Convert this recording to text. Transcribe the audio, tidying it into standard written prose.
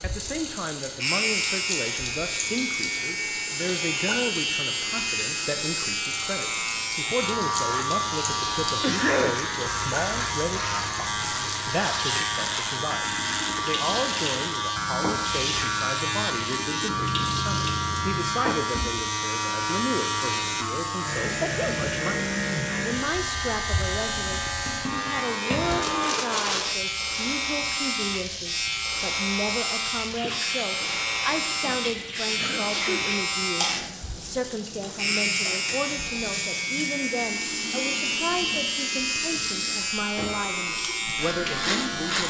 At the same time that the money in circulation thus increases, there is a general return of confidence that increases credit. Before doing so, we must look at the tip of each blade for a small, ready cash box. That is the plexus of eyes. They all join with a hollow space inside the body, which is the patient's stomach. He decided that they would serve as manure for his fields and so save much money. In my scrap of a resident, he had a world in his eyes for futile conveniences, but never a comrade's joke. I sounded Frank Saltram in his ears, a circumstance I mentioned in order to note that even then I was surprised at his impatience of my enlivenment. Whether in any reasonable